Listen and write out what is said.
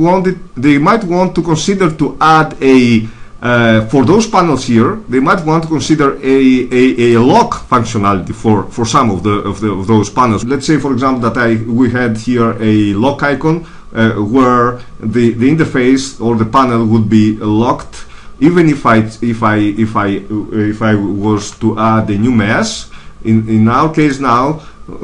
might want to consider to add a for those panels here, they might want to consider a lock functionality for some of those panels. Let's say, for example, that we had here a lock icon where the interface or the panel would be locked, even if I was to add a new mesh. In our case now,